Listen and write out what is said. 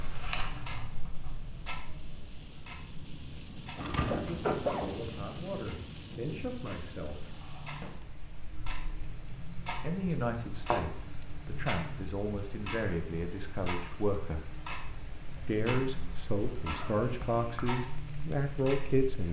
Hot water. Then shook myself. In the United States, the tramp is almost invariably a discouraged worker. Dares, soap and starch boxes, mackerel kits and